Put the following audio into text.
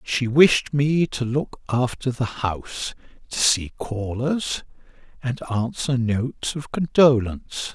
She wished me to look after the house, to see callers, and answer notes of condolence.